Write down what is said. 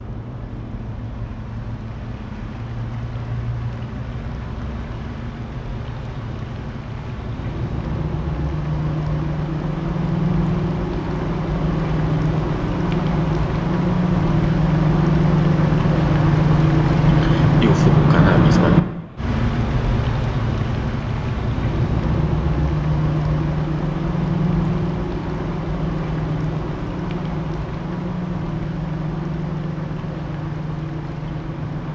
Eu fumo cannabis, mano.